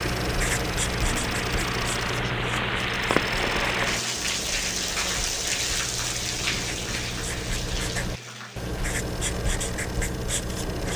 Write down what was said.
(no speech)